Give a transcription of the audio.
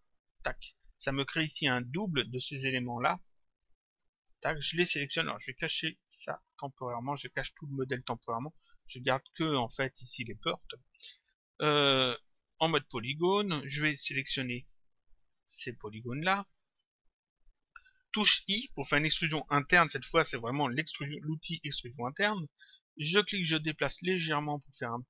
Tac. Ça me crée ici un double de ces éléments-là. Tac, je les sélectionne. Alors, je vais cacher ça temporairement. Je cache tout le modèle temporairement. Je garde que, en fait, ici, les portes. En mode polygone, je vais sélectionner ces polygones-là. Touche I pour faire une extrusion interne. Cette fois, c'est vraiment l'outil extrusion interne. Je clique, je déplace légèrement pour faire un